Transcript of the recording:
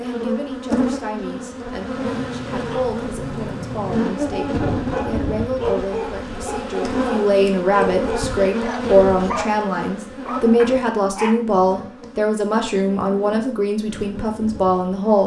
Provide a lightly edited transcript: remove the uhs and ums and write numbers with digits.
had given each other stymies, and each had pulled his opponent's ball in state. They had wrangled over the correct procedure if you lay in a rabbit, scrape, or on the tram lines. The Major had lost a new ball. There was a mushroom on one of the greens between Puffin's ball and the hole.